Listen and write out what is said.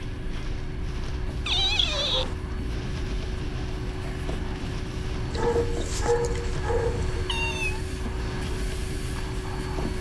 (no speech)